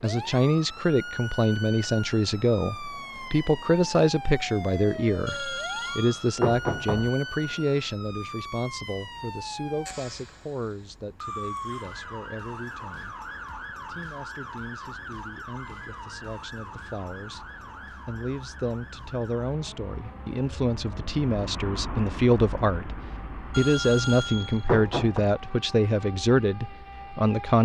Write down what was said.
As a Chinese critic complained many centuries ago, people criticize a picture by their ear. It is this lack of genuine appreciation that is responsible for the pseudo-classic horrors that today greet us wherever we turn. Tea Master deems his duty ended with the selection of the flowers, and leaves them to tell their own story. The influence of the Tea Masters in the field of art, it is as nothing compared to that which they have exerted on the